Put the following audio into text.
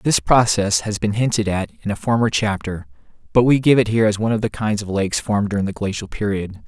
This process has been hinted at in a former chapter, but we give it here as one of the kinds of lakes formed during the glacial period.